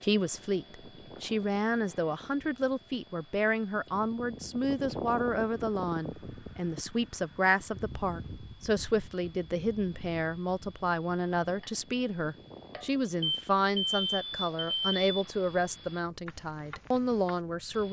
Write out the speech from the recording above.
She was fleet. She ran as though 100 little feet were bearing her onward smooth as water over the lawn and the sweeps of grass of the park, so swiftly did the hidden pair multiply one another to speed her. She was in fine sunset color, unable to arrest the mounting tide. On the lawn where Sir